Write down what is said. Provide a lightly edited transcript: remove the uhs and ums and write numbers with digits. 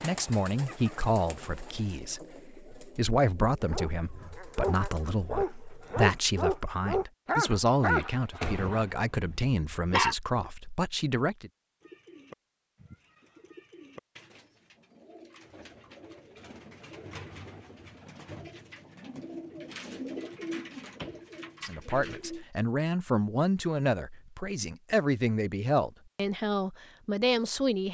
Next morning, he called for the keys. His wife brought them to him, but not the little one. That she left behind. This was all the account of Peter Rugg I could obtain from Mrs. Croft, but she directed. Apartments and ran from one to another, praising everything they beheld. And how Madame Sweeney